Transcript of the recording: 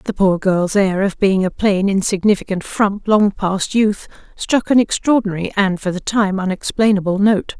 The poor girl's air of being a plain, insignificant frump long past youth struck an extraordinary and, for the time, unexplainable note.